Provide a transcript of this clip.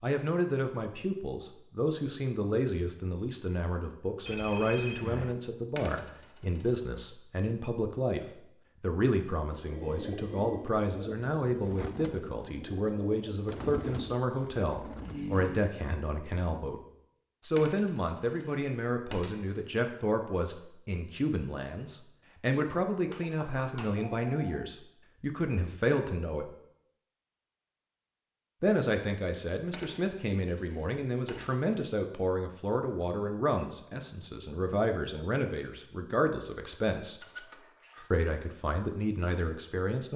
I have noted that of my pupils, those who seemed the laziest and the least enamored of books are now rising to eminence at the bar, in business, and in public life. The really promising boys who took all the prizes are now able with difficulty to earn the wages of a clerk in a summer hotel, or a deckhand on a canal boat. So within a month, everybody in Mariposa knew that Jeff Thorpe was in Cuban lands, and would probably clean up $500,000 by New Year's. You couldn't have failed to know it. Then, as I think I said, Mr. Smith came in every morning, and there was a tremendous outpouring of Florida water and rums, essences and revivers and renovators, regardless of expense. Afraid I could find that need neither experience